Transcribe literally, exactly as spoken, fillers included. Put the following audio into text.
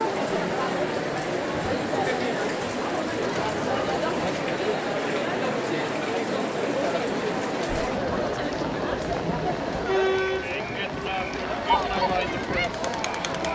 Inget namn, inga fight.